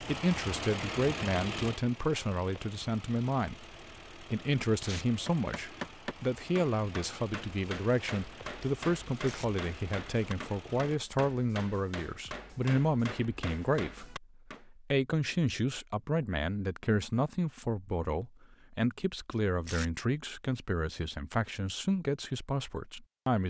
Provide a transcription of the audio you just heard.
It interested the great man to attend personally to the San Tome mine. It interested him so much that he allowed this hobby to give a direction to the first complete holiday he had taken for quite a startling number of years. But in a moment he became grave. A conscientious, upright man that cares nothing for Bodo and keeps clear of their intrigues, conspiracies, and factions soon gets his passports. Time